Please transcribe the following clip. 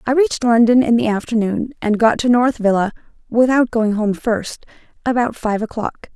I reached London in the afternoon and got to North Villa, without going home first, about 5 o'clock.